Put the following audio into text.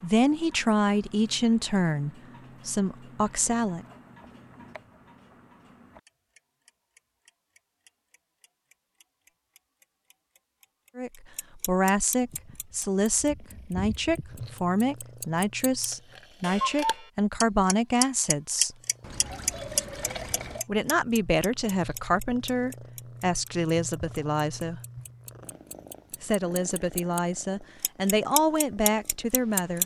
Then he tried each in turn some oxalic. Boracic, silicic, nitric, formic, nitrous, nitric, and carbonic acids. "Would it not be better to have a carpenter?" asked Elizabeth Eliza. Said Elizabeth Eliza, and they all went back to their mother.